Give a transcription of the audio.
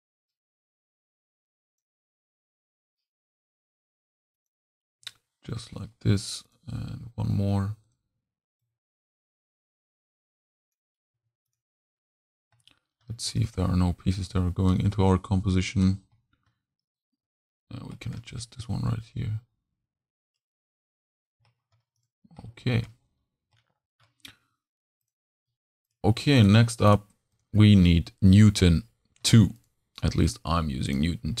Just like this, and one more. Let's see if there are no pieces that are going into our composition. We can adjust this one right here. Okay. Okay, next up we need Newton 2. At least I'm using Newton